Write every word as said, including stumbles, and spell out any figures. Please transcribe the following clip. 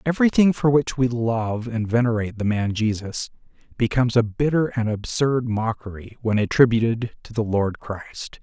Everything for which we love and venerate the man Jesus becomes a bitter and absurd mockery when attributed to the Lord Christ.